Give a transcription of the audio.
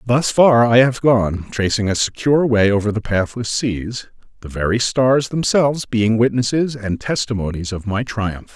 Thus far I have gone, tracing a secure way over the pathless seas, the very stars themselves being witnesses and testimonies of my triumph.